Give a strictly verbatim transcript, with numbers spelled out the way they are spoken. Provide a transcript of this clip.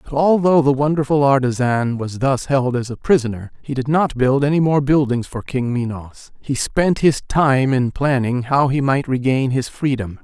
Although the wonderful artisan was thus held as a prisoner, he did not build any more buildings for King Minos. He spent his time in planning how he might regain his freedom.